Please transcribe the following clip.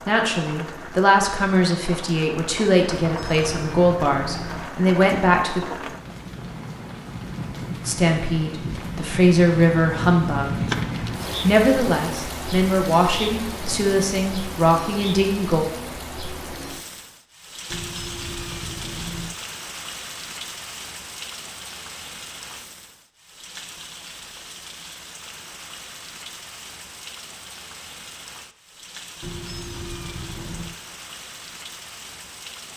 Naturally, the last comers of 58 were too late to get a place on the gold bars, and they went back to the stampede, the Fraser River humbug. Nevertheless, men were washing, sluicing, rocking, and digging gold.